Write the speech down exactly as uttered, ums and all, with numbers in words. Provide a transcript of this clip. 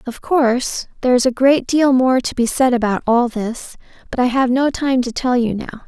Of course, there's a great deal more to be said about all this, but I have no time to tell you now.